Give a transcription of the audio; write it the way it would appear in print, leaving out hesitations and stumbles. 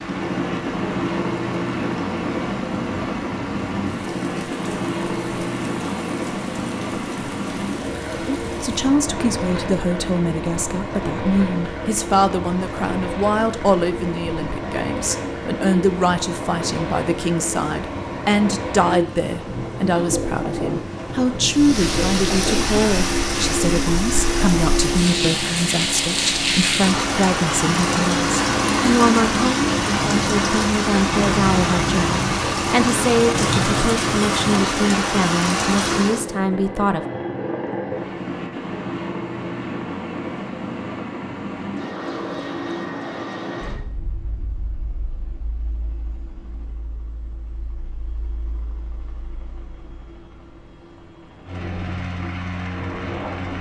So Charles took his way to the Hotel Madagascar at that noon. His father won the crown of Wild Olive in the Olympic Games and earned the right of fighting by the king's side, and died there, and I was proud of him. How truly kind of you to call, she said at once, coming up to him with both hands outstretched and frank gladness in her eyes. You are my partner in trying to return Madame Theodora her journey, and to say that the proposed connection between the families must from this time be thought of.